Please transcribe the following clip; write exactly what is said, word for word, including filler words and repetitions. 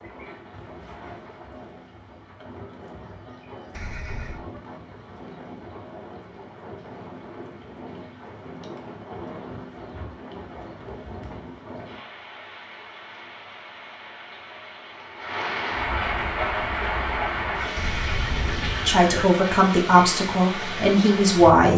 Tried to overcome the obstacle, and he was wise.